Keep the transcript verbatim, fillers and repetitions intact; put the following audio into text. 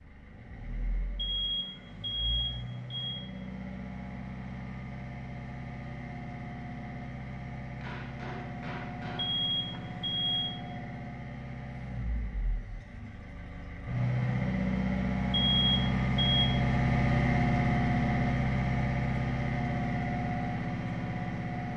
(no speech)